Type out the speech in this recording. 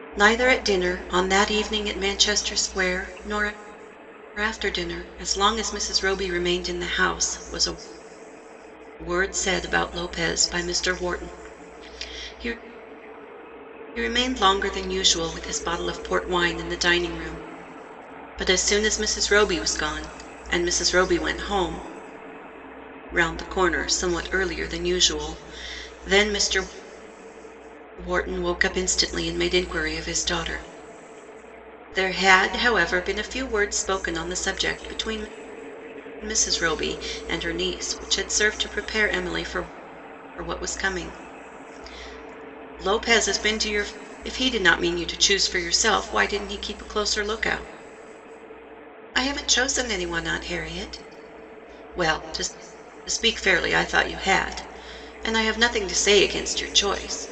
Neither at dinner on that evening at Manchester Square, nor after dinner, as long as Mrs. Roby remained in the house, was a word said about Lopez by Mr. Wharton. He remained longer than usual with his bottle of port wine in the dining room, but as soon as Mrs. Roby was gone, and Mrs. Roby went home, round the corner somewhat earlier than usual, then Mr. Wharton woke up instantly and made inquiry of his daughter. There had, however, been a few words spoken on the subject between Mrs. Roby and her niece, which had served to prepare Emily for what was coming. "Lopez has been to your... If he did not mean you to choose for yourself, why didn't he keep a closer lookout?" "I haven't chosen anyone, Aunt Harriet." "Well, to speak fairly, I thought you had, and I have nothing to say against your choice.